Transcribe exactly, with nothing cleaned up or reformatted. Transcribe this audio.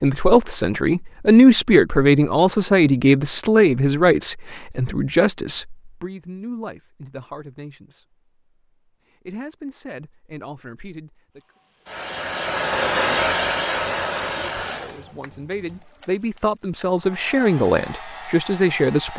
In the twelfth century, a new spirit pervading all society gave the slave his rights, and through justice, breathed new life into the heart of nations. It has been said, and often repeated, that once invaded, they bethought themselves of sharing the land, just as they share the spoil.